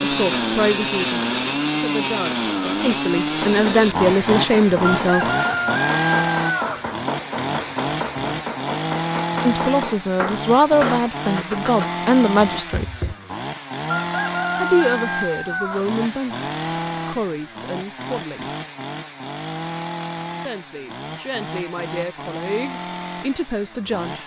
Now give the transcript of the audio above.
thought Toby Hooton, said the judge, hastily, and evidently a little ashamed of himself. The philosopher was rather a bad friend of the gods and the magistrates. Have you ever heard of the Roman banquets, Chorus and Quadling? Gently, my dear colleague, interposed the judge,